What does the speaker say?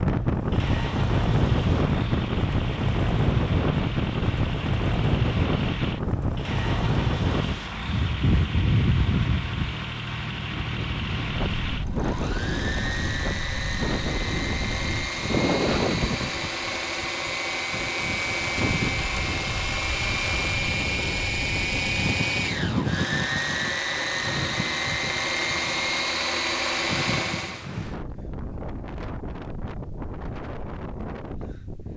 (no speech)